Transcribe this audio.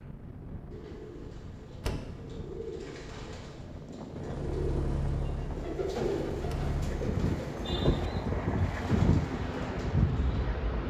(no speech)